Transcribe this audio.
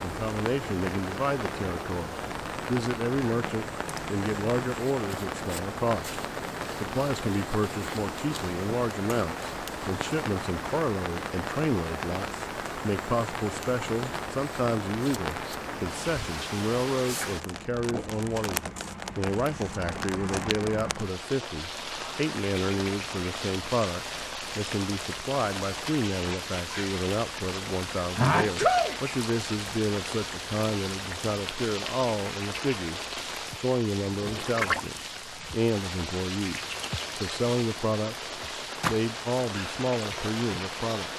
In combination, they can divide the territory, visit every merchant, and get larger orders at smaller costs. Supplies can be purchased more cheaply in large amounts, and shipments in carload and trainload lots make possible special, sometimes illegal, concessions from railroads or from carriers on waterways. In a rifle factory with a daily output of 50, 8 men are needed for the same product that can be supplied by 3 men in a factory with an output of 1,000 daily. Much of this has been of such a kind that it does not appear at all in the figures showing the number of establishments and of employees. So selling the product, they'd all be smaller per unit of product.